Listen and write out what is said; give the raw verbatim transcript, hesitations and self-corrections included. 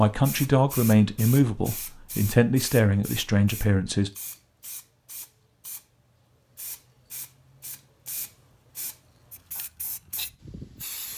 My country dog remained immovable, intently staring at these strange appearances.